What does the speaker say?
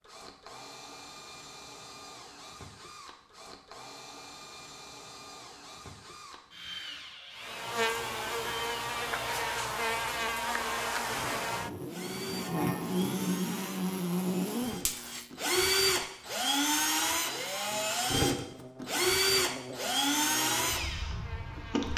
(no speech)